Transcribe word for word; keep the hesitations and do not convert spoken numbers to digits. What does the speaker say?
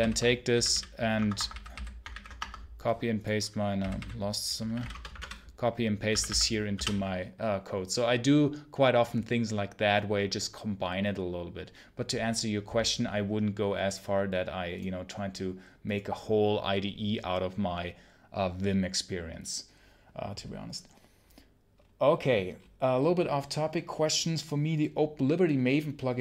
Then take this and copy and paste mine. Uh, lost somewhere. Copy and paste this here into my uh, code. So I do quite often things like that where you just combine it a little bit. But to answer your question, I wouldn't go as far that I, you know, trying to make a whole I D E out of my uh, Vim experience, uh, to be honest. Okay, a little bit off topic questions for me. The OpenLiberty Maven plugin